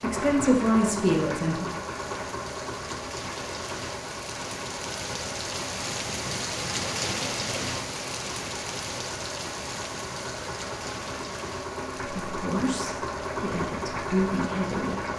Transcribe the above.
Extensive rice fields and of course, the effort breathing heavily.